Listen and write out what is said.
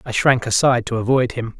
I shrank aside to avoid him.